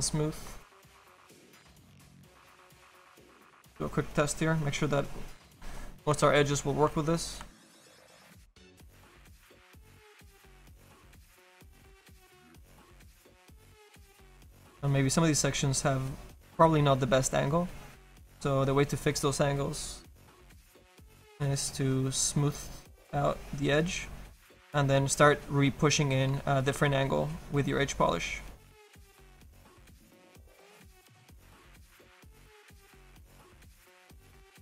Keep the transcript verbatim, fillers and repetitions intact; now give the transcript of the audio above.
Smooth. Do a quick test here, make sure that most our edges will work with this. And maybe some of these sections have probably not the best angle, so the way to fix those angles is to smooth out the edge and then start re-pushing in a different angle with your edge polish.